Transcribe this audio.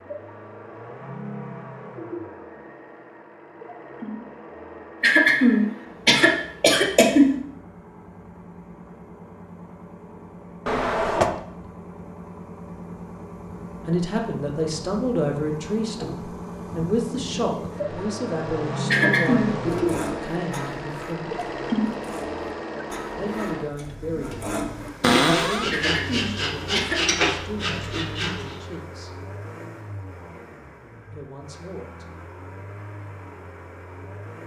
And it happened that they stumbled over a tree stump, and with the shock, a piece of apple which stood right before the came in front. They were going to bury it. Cheeks. Her once walked.